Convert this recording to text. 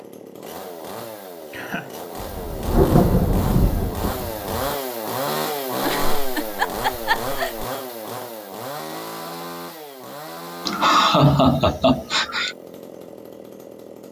(no speech)